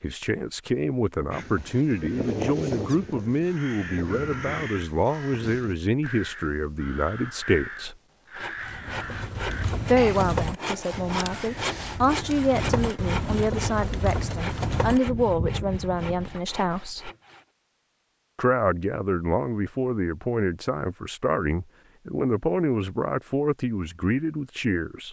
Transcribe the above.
His chance came with an opportunity to join a group of men who will be read about as long as there is any history of the United States. "Very well, then," he said more mildly. "Ask Juliet to meet me on the other side of the Rexton, under the wall which runs around the unfinished house." The crowd gathered long before the appointed time for starting, and when the pony was brought forth he was greeted with cheers.